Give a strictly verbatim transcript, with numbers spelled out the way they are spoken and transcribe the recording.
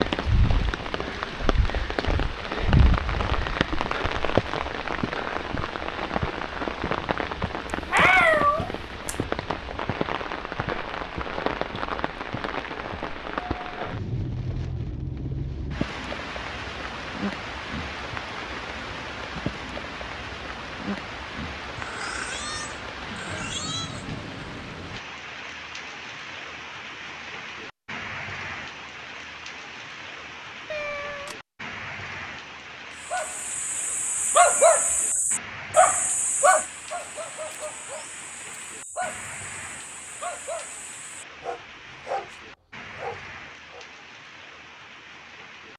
(no speech)